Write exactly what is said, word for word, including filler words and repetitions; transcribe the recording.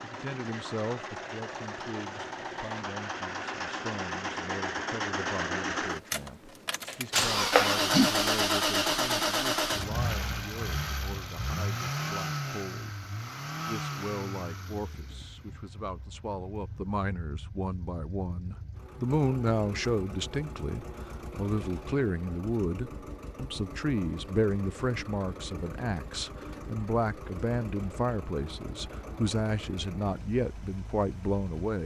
contented himself with collecting twigs, pine branches, and stones in order to cover the body of the poor tramp. These crowds started in a way that they seemed to wish to lie on the earth in order to hide this black cold, this well-like Orpheus, which was about to swallow up the miners one by one. The moon now showed distinctly a little clearing in the wood, clumps of trees bearing the fresh marks of an axe, and black abandoned fireplaces whose ashes had not yet been quite blown away.